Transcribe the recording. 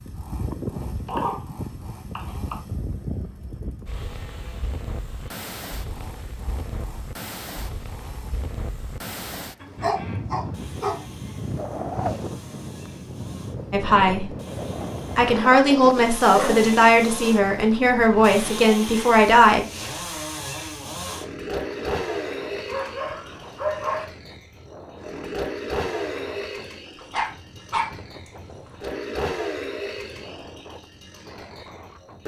High. I can hardly hold myself for the desire to see her and hear her voice again before I die.